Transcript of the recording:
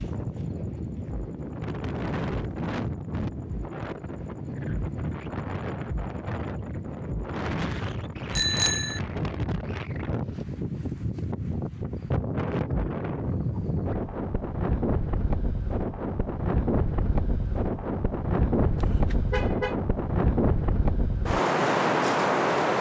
(no speech)